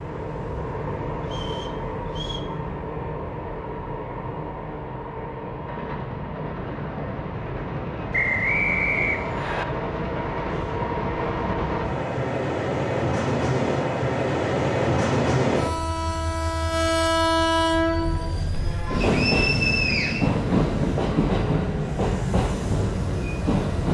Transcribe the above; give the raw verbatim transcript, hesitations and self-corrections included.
(no speech)